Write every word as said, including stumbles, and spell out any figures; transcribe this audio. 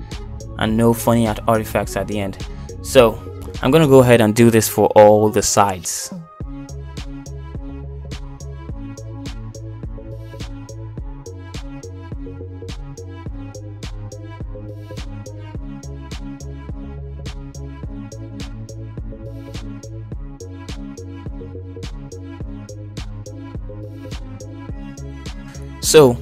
and no funny art artifacts at the end. So I'm gonna go ahead and do this for all the sides. So